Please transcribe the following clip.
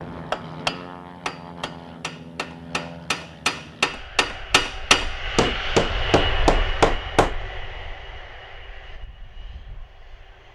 (no speech)